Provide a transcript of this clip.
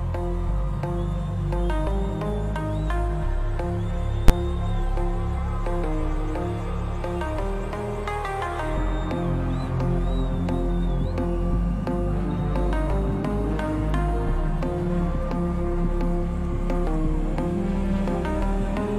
(no speech)